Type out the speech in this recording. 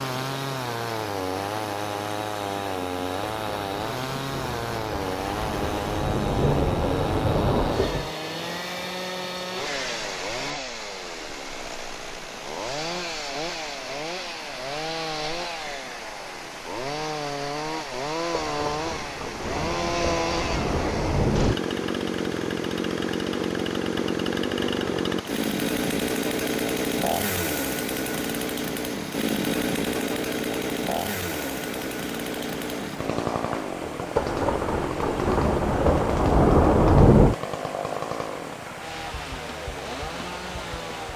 (no speech)